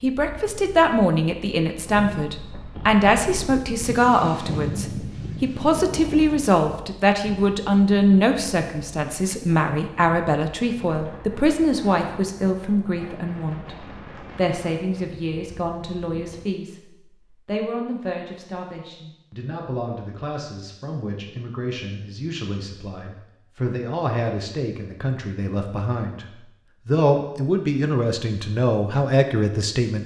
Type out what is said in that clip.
He breakfasted that morning at the inn at Stamford, and as he smoked his cigar afterwards, he positively resolved that he would under no circumstances marry Arabella Trefoil. The prisoner's wife was ill from grief and want, their savings of years gone to lawyers' fees. They were on the verge of starvation. Did not belong to the classes from which immigration is usually supplied, for they all had a stake in the country they left behind. Though it would be interesting to know how accurate this statement